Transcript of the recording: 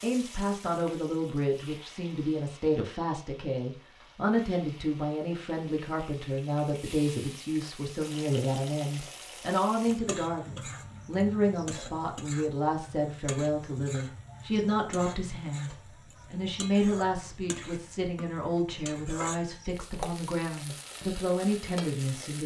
Ames passed on over the little bridge, which seemed to be in a state of fast decay, unattended to by any friendly carpenter now that the days of its use were so nearly at an end, and on into the garden, lingering on the spot where he had last said farewell to Lily. She had not dropped his hand, and as she made her last speech was sitting in her old chair with her eyes fixed upon the ground, to flow any tenderness into